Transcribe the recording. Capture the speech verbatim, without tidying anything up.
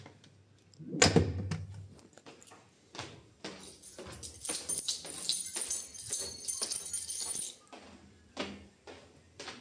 (no speech)